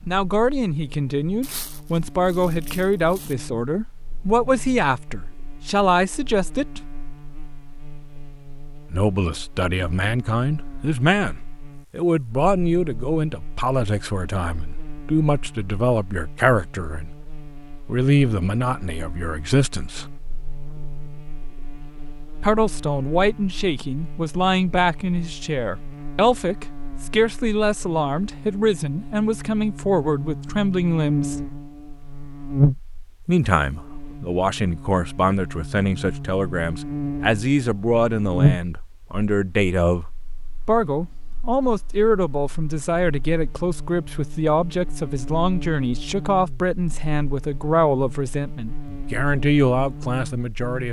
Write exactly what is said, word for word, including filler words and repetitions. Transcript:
Now, Guardian, he continued, when Spargo had carried out this order, what was he after? Shall I suggest it? Noblest study of mankind is man. It would broaden you to go into politics for a time and do much to develop your character and relieve the monotony of your existence. Cardlestone, white and shaking, was lying back in his chair. Elphick, scarcely less alarmed, had risen and was coming forward with trembling limbs. Meantime, the Washington correspondents were sending such telegrams as these abroad in the land under date of... Spargo, almost irritable from desire to get at close grips with the objects of his long journey, shook off Breton's hand with a growl of resentment. Guarantee you'll outclass the majority of